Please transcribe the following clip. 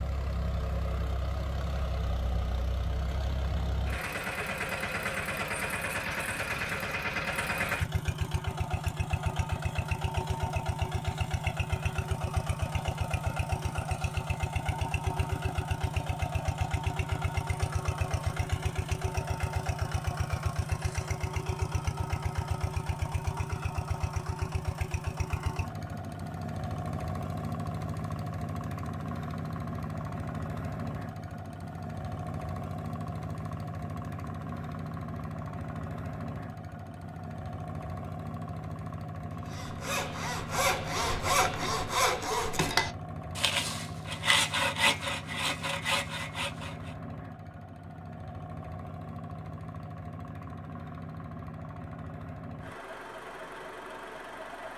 (no speech)